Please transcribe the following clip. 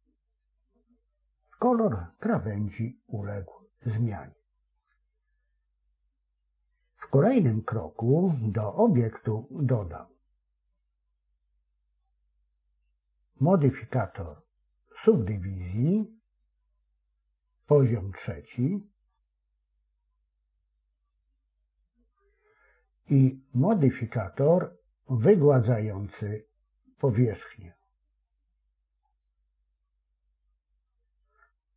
Kolor krawędzi uległ zmianie. W kolejnym kroku do obiektu dodam modyfikator subdywizji, poziom 3 i modyfikator wygładzający powierzchnię.